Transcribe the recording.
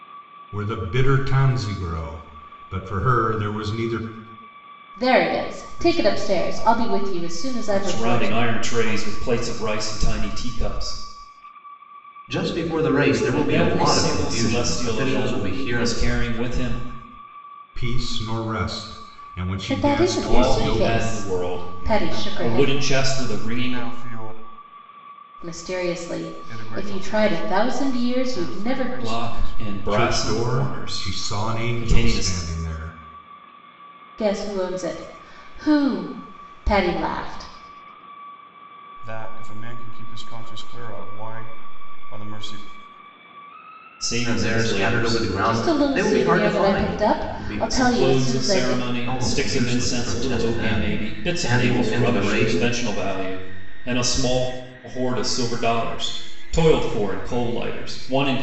where the bitter tansy grow, but for her there was neither... There it is. Take it upstairs. I'll be with you as soon as I've... Surrounding iron trays with plates of rice and tiny teacups. Just before the race, there will be a lot of confusion. Officials will be here as carrying with him peace nor rest. And when she danced all the in the world, Patty shook her head. A wooden chest with a ringing outfield. Mysteriously, if you tried 1,000 years, you'd never... Block and brass door. She saw an angel standing there. Guess who owns it? Who? Patty laughed. That, if a man can keep his conscience clear of, why, by the mercy... Seeing them there scattered over the ground, just a little souvenir that I picked up. I'll tell you as soon as I get... ceremony, sticks of incense, a little opium maybe, bits of Naples rubbish of conventional value, and a small hoard of silver dollars, toiled for in coal lighters, one in